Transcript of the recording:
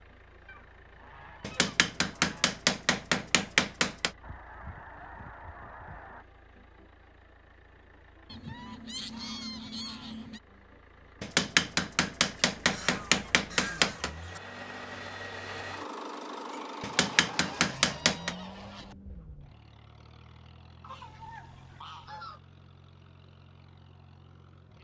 (no speech)